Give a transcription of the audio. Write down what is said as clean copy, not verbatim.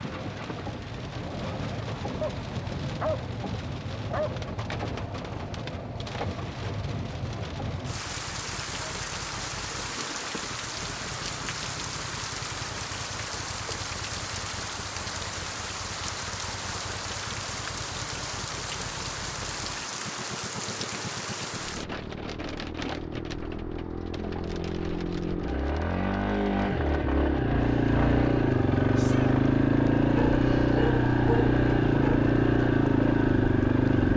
(no speech)